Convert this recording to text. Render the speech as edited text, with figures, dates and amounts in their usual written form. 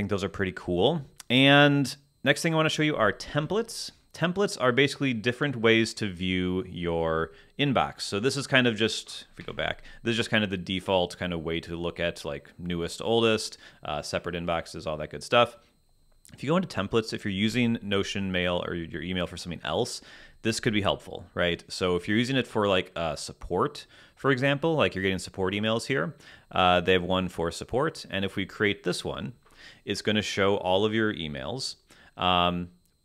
think those are pretty cool. And next thing I want to show you are templates. Templates are basically different ways to view your inbox. So this is kind of just, if we go back, this is just kind of the default kind of way to look at like newest, oldest, separate inboxes, all that good stuff. If you go into templates, if you're using Notion Mail or your email for something else, this could be helpful, right? So if you're using it for like support, for example, like you're getting support emails here, they have one for support. And if we create this one, it's going to show all of your emails.